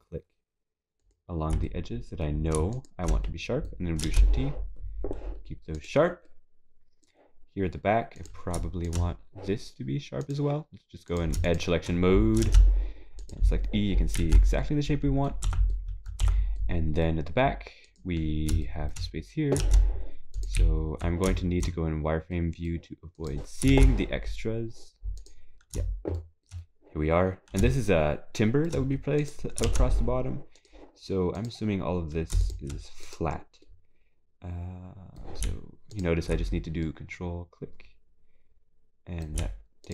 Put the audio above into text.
click along the edges that I know I want to be sharp, and then we'll do Shift-T. Keep those sharp. Here at the back, I probably want this to be sharp as well. Let's just go in edge selection mode and select E. You can see exactly the shape we want. And then at the back, we have space here. So I'm going to need to go in wireframe view to avoid seeing the extras. Yeah, here we are. And this is a timber that would be placed across the bottom. So I'm assuming all of this is flat. So you notice I just need to do Control click, and that